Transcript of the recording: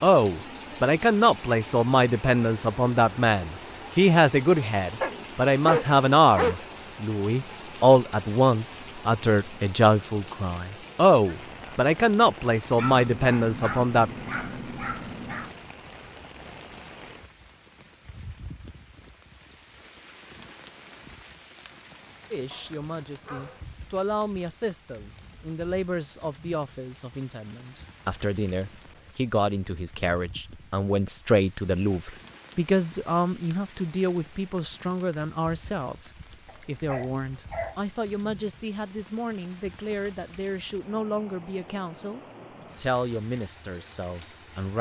Oh, but I cannot place all my dependence upon that man. He has a good head, but I must have an arm." Louis, all at once, uttered a joyful cry. "Oh, but I cannot place all my dependence upon that." "I wish, your Majesty, to allow me assistance in the labors of the office of intendant." After dinner, he got into his carriage and went straight to the Louvre. "Because you have to deal with people stronger than ourselves, if they are warned." "I thought your Majesty had this morning declared that there should no longer be a council?" "Tell your ministers so, and